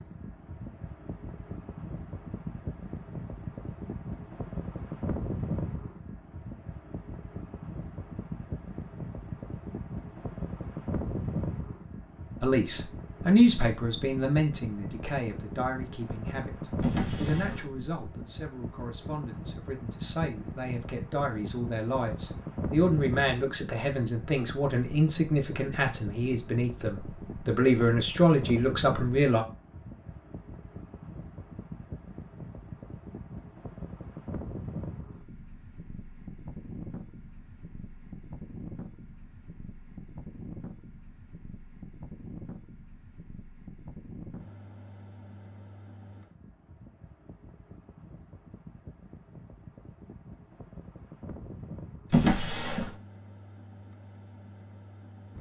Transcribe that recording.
Elise. A newspaper has been lamenting the decay of the diary-keeping habit, with the natural result that several correspondents have written to say that they have kept diaries all their lives. The ordinary man looks at the heavens and thinks what an insignificant atom he is beneath them. The believer in astrology looks up and realizes